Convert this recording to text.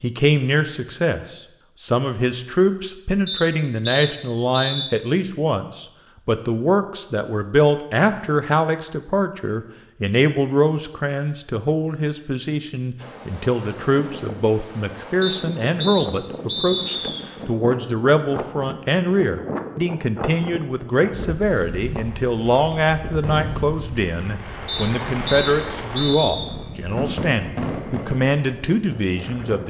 He came near success, some of his troops penetrating the National lines at least once, but the works that were built after Halleck's departure enabled Rosecrans to hold his position until the troops of both McPherson and Hurlbut approached towards the rebel front and rear. Fighting continued with great severity until long after the night closed in, when the Confederates drew off. General Stanton, who commanded 2 divisions of the